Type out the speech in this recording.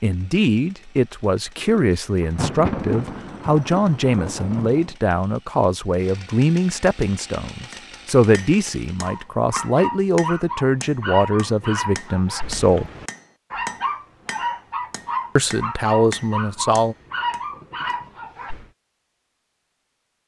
Indeed, it was curiously instructive how John Jameson laid down a causeway of gleaming stepping stones, so that DC might cross lightly over the turgid waters of his victim's soul. Cursed talisman of Solomon.